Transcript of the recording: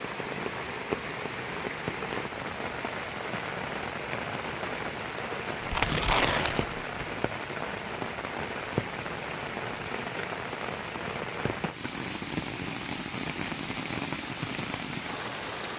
(no speech)